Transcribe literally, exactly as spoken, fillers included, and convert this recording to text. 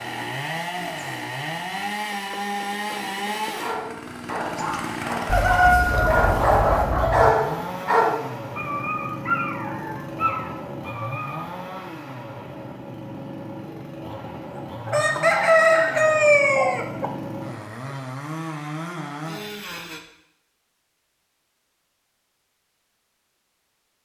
(no speech)